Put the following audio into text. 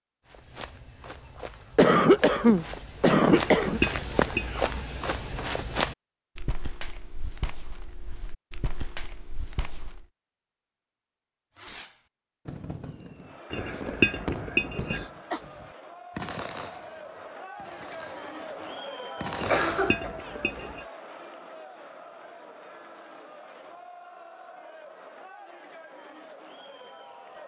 (no speech)